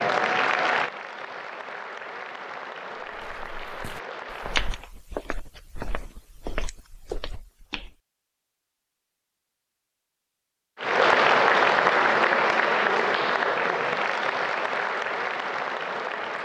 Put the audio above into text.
(no speech)